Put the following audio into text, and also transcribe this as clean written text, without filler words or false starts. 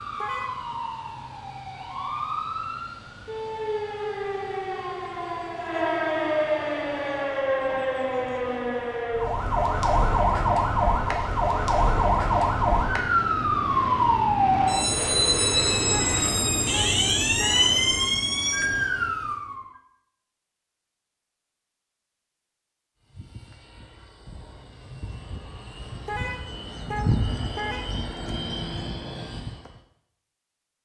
(no speech)